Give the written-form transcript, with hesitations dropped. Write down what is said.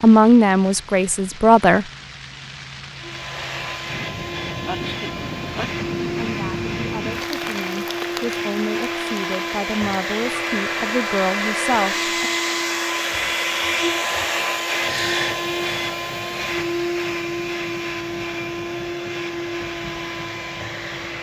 Among them was Grace's brother. Was only exceeded by the marvelous feat of the girl herself.